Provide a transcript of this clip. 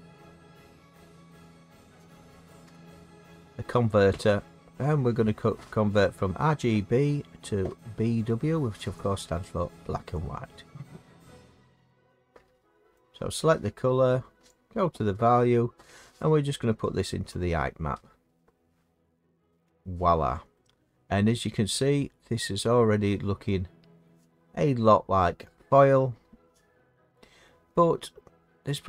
a converter, and we're going to convert from RGB to BW, which of course stands for black and white. So select the colour, go to the value, and we're just going to put this into the height map. Voila. And as you can see, this is already looking a lot like foil, but there's